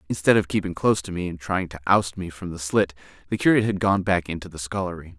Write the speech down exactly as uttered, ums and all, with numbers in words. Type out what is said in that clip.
Instead of keeping close to me and trying to oust me from the slit, the curate had gone back into the scullery.